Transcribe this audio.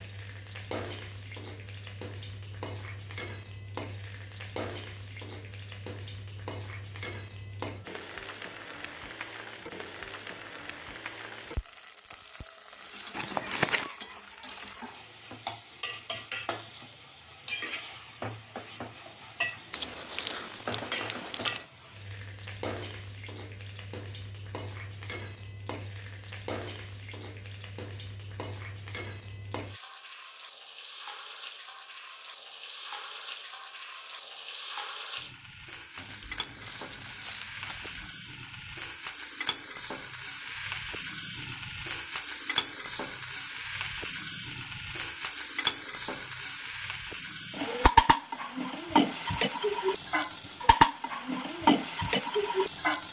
(no speech)